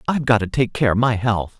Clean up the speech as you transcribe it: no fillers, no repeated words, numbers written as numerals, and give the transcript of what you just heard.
I've got to take care of my health.